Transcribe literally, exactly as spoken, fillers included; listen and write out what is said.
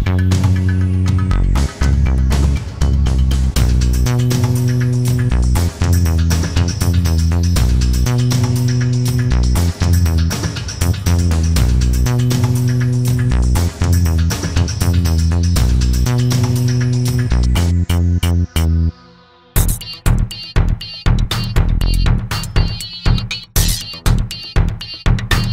(no speech)